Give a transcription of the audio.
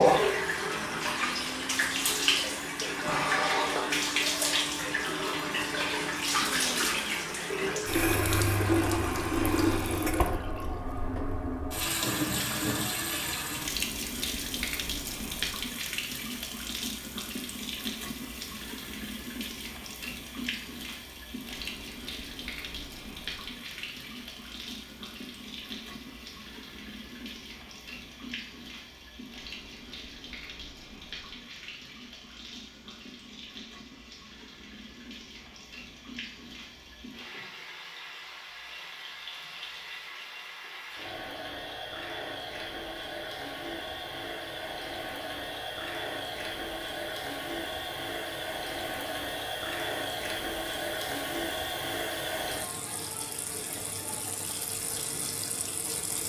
(no speech)